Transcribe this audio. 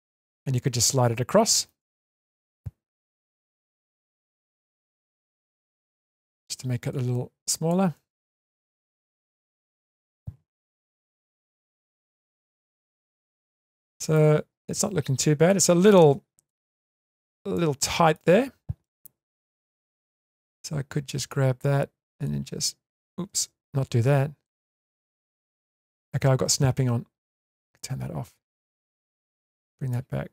And you could just slide it across. Just to make it a little smaller. So it's not looking too bad. It's a little tight there. So I could just grab that and then just, oops, not do that. Okay, I've got snapping on. Turn that off. Bring that back.